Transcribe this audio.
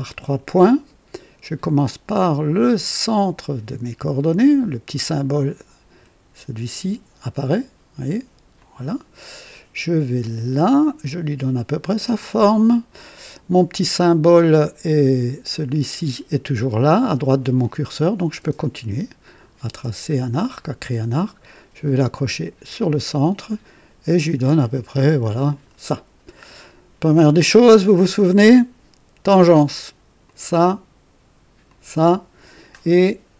par 3 points. Je commence par le centre de mes coordonnées. Le petit symbole, celui-ci, apparaît. Vous voyez, voilà. Je vais là, je lui donne à peu près sa forme. Mon petit symbole, celui-ci, est toujours là, à droite de mon curseur, donc je peux continuer à tracer un arc, à créer un arc. Je vais l'accrocher sur le centre et je lui donne à peu près, voilà, ça. Première des choses, vous vous souvenez, tangence, ça, et